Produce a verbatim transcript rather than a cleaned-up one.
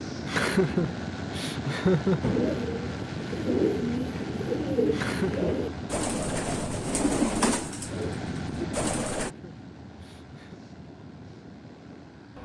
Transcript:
(no speech)